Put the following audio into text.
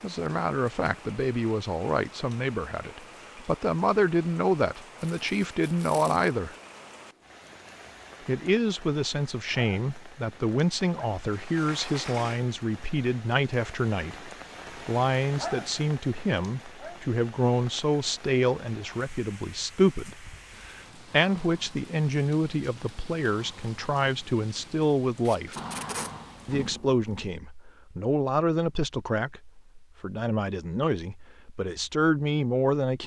As a matter of fact, the baby was all right. Some neighbor had it. But the mother didn't know that, and the chief didn't know it either. It is with a sense of shame that the wincing author hears his lines repeated night after night, lines that seem to him to have grown so stale and disreputably stupid, and which the ingenuity of the players contrives to instill with life. The explosion came, no louder than a pistol crack, for dynamite isn't noisy, but it stirred me more than a